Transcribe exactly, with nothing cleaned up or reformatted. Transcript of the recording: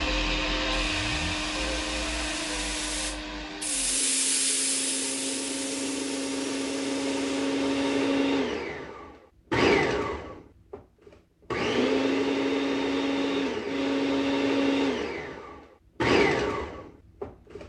(no speech)